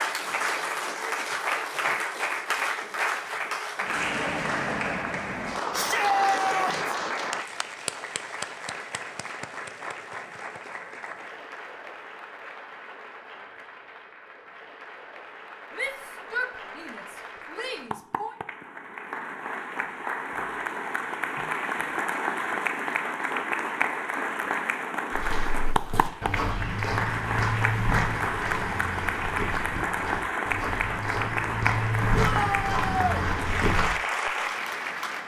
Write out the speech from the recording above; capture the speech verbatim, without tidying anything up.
(no speech)